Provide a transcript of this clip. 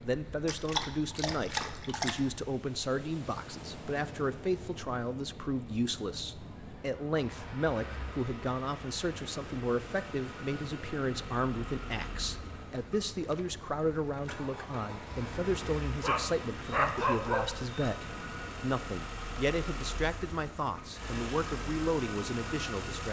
Then Featherstone produced a knife, which was used to open sardine boxes, but after a faithful trial, this proved useless. At length, Melek, who had gone off in search of something more effective, made his appearance armed with an axe. At this, the others crowded around to look on, and Featherstone in his excitement forgot that he had lost his bet. Nothing. Yet it had distracted my thoughts, and the work of reloading was an additional distraction.